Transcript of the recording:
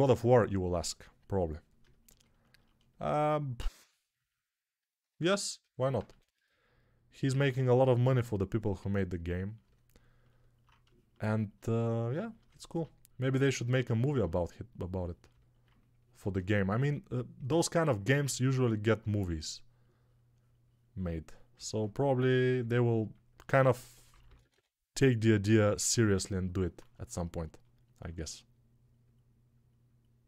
God of War, you will ask, probably. Yes, why not? He's making a lot of money for the people who made the game. And yeah, it's cool. Maybe they should make a movie about it for the game. I mean, those kind of games usually get movies made. So probably they will kind of take the idea seriously and do it at some point, I guess.